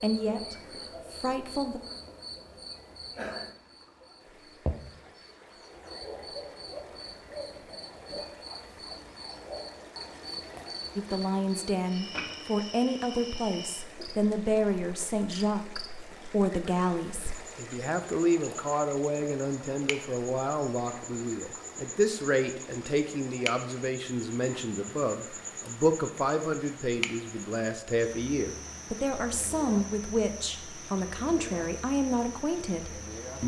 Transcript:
And yet, frightful... the lion's den for any other place than the barrier Saint Jacques or the galleys. If you have to leave a cart or wagon untended for a while, lock the wheel. At this rate, and taking the observations mentioned above, a book of 500 pages would last half a year. But there are some with which, on the contrary, I am not acquainted.